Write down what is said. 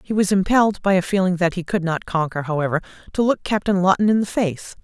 He was impelled by a feeling that he could not conquer, however, to look Captain Lawton in the face.